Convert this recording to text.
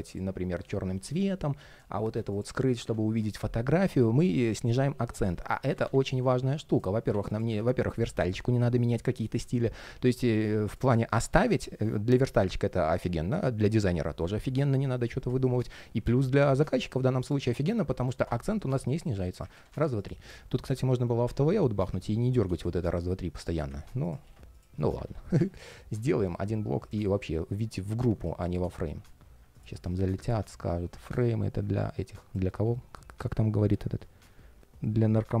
например, черным цветом, а вот это вот скрыть, чтобы увидеть фотографию, мы снижаем акцент. А это очень важная штука. Во-первых, верстальщику не надо менять какие-то стили. То есть в плане оставить, для верстальщика это офигенно, для дизайнера тоже офигенно, не надо что-то выдумывать. И плюс для заказчика в данном случае офигенно, потому что акцент у нас не снижается. Раз, два, три. Тут, кстати, можно было автолейаут бахнуть и не дергать вот это раз, два, три постоянно. Ну ладно. Сделаем один блок и вообще видите в группу, а не во фрейм. Сейчас там залетят, скажут, фреймы это для этих, для кого? Как там говорит этот? Для наркоманов.